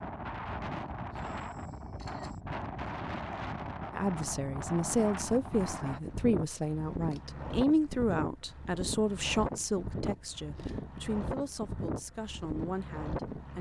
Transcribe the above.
adversaries and assailed so fiercely that 3 were slain outright. Aiming throughout at a sort of shot silk texture between philosophical discussion on the one hand and